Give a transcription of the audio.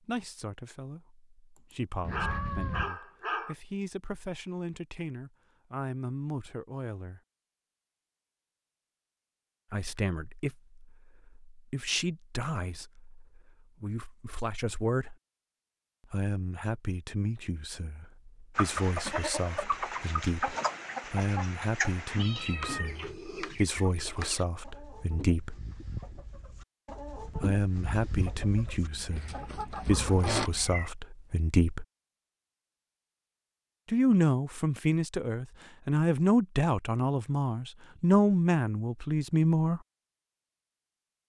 Nice sort of fellow. She paused, mentally. If he's a professional entertainer, I'm a motor oiler. I stammered. If she dies, will you flash us word? I am happy to meet you, sir. His voice was soft and deep. I am happy to meet you, sir. His voice was soft and deep. I am happy to meet you, sir. His voice was soft and deep. Do you know, from Venus to Earth, and I have no doubt on all of Mars, no man will please me more?